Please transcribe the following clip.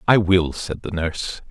"I will," said the nurse.